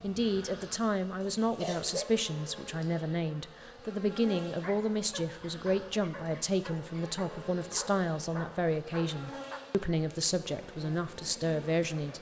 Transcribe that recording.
Indeed, at the time I was not without suspicions, which I never named, that the beginning of all the mischief was a great jump I had taken from the top of one of the stiles on that very occasion. The opening of the subject was enough to stir Virginie to